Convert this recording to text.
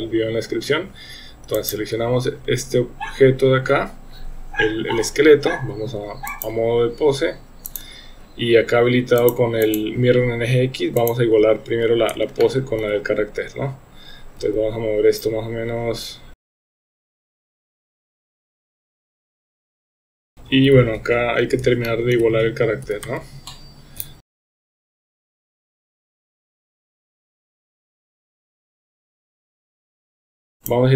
el video en la descripción. Entonces seleccionamos este objeto de acá, el esqueleto, vamos a modo de pose, y acá habilitado con el mirror en eje X vamos a igualar primero la pose con la del carácter, ¿no? Entonces vamos a mover esto más o menos, y bueno, acá hay que terminar de igualar el carácter, ¿no? Vamos a